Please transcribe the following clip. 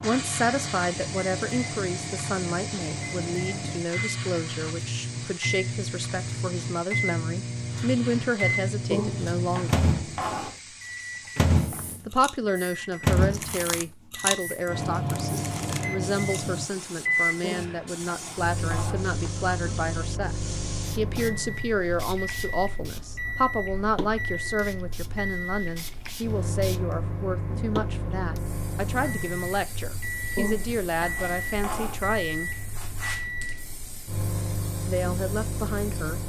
Once satisfied that whatever inquiries the son might make would lead to no disclosure which could shake his respect for his mother's memory, Midwinter had hesitated no longer. The popular notion of hereditary titled aristocracy resembled her sentiment for a man that would not flatter and could not be flattered by her sex. He appeared superior almost to awfulness. "Papa will not like your serving with your pen in London. He will say you are worth too much for that." I tried to give him a lecture. He's a dear lad, but I fancy trying. Vale had left behind her